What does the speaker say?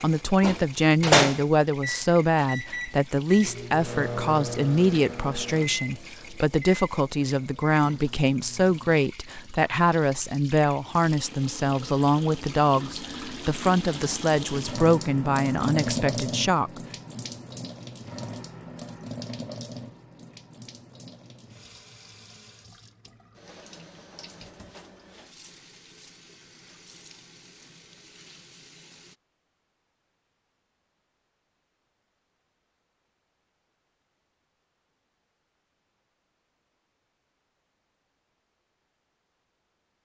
On the 20th of January the weather was so bad that the least effort caused immediate prostration, but the difficulties of the ground became so great that Hatteras and Bell harnessed themselves along with the dogs. The front of the sledge was broken by an unexpected shock.